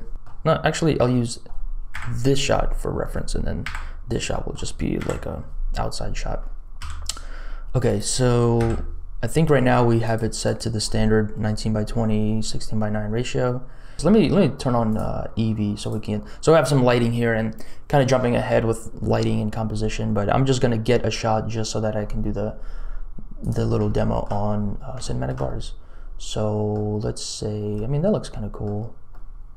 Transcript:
No, actually, I'll use this shot for reference, and then this shot will just be like a outside shot. Okay, so I think right now we have it set to the standard 19:20, 16:9 ratio. So let me turn on Eevee so we have some lighting here, and kind of jumping ahead with lighting and composition, but I'm just gonna get a shot just so that I can do the little demo on cinematic bars. So let's say, I mean, that looks kind of cool.